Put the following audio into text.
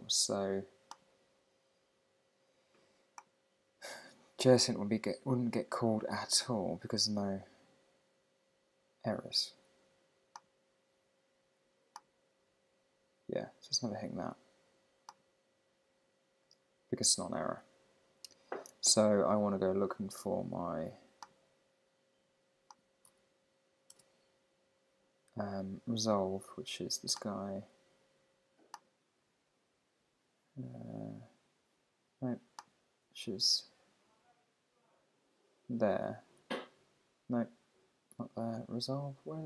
So Jacint wouldn't get called at all because there's no errors. Yeah, so it's never hitting that because it's not an error. So I want to go looking for my resolve, which is this guy. Right, which is there. No, not there. Resolve. Where